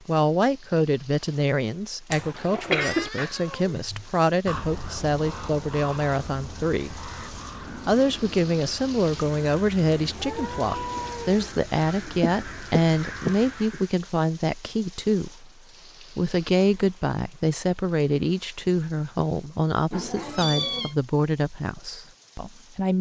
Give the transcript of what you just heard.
While white-coated veterinarians, agricultural experts, and chemists prodded and poked Sally's Cloverdale Marathon 3, others were giving a similar going over to Hetty's chicken flock. There's the attic yet, and maybe we can find that key too. With a gay goodbye, they separated each to her home on opposite sides of the boarded-up house. And I